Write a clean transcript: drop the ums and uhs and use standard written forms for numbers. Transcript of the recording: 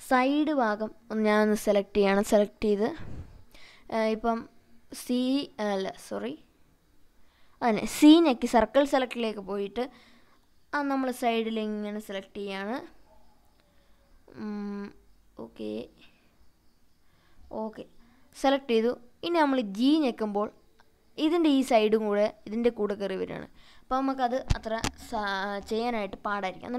Side ഭാഗം ഞാനൊന്ന് select ചെയ്യണം. സെലക്ട് ചെയ്ത് ഇപ്പം സി ഞെക്കി സർക്കിൾ സെലക്റ്റിലേക്ക് പോയിട്ട് നമ്മൾ സൈഡിൽ ഇങ്ങനെ സെലക്ട് ചെയ്യാണ്. ഓക്കെ സെലക്ട് ചെയ്തു. ഇനി നമ്മൾ ജി ഞെക്കുമ്പോൾ ഇതിൻ്റെ ഈ സൈഡും കൂടെ ഇതിൻ്റെ കൂടെ കയറി വരികയാണ്. അപ്പോൾ നമുക്കത് അത്ര ചെയ്യാനായിട്ട് പാടായിരിക്കും.